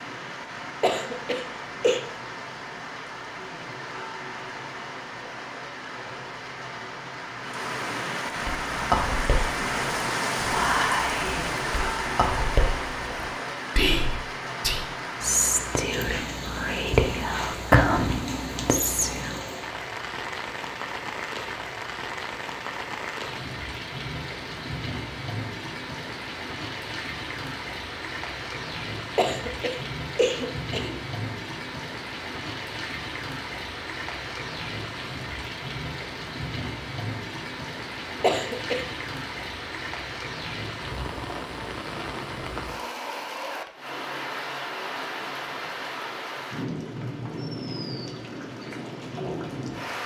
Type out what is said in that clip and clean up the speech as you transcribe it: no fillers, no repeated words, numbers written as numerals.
(no speech)